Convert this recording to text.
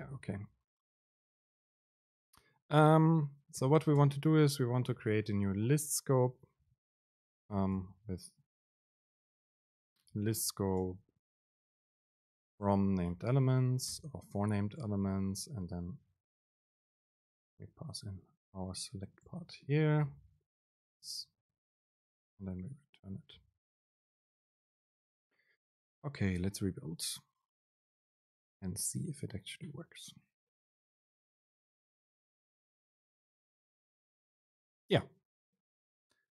Okay. So what we want to do is we want to create a new list scope with list scope from named elements or for named elements, and then we pass in our select part here, and then we return it. Okay, let's rebuild and see if it actually works. Yeah,